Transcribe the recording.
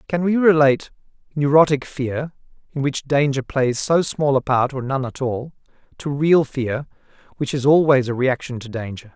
Can we relate neurotic fear, in which danger plays so small a part or none at all, to real fear, which is always a reaction to danger?